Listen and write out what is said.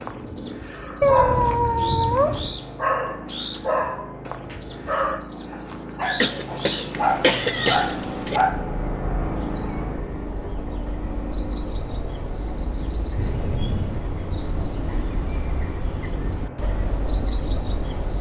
(no speech)